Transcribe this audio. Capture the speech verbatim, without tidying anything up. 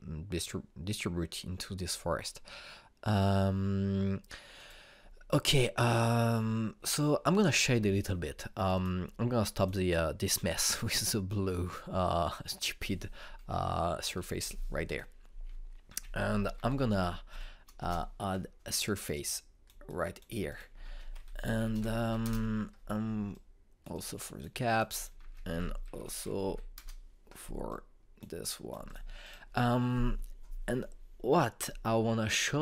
distri distribute into this forest. Um, okay, um, so I'm gonna shade a little bit. Um, I'm gonna stop the uh, this mess with the blue uh, stupid uh, surface right there, and I'm gonna uh, add a surface right here, and um, um, also for the caps, and also for this one. Um, and what I wanna show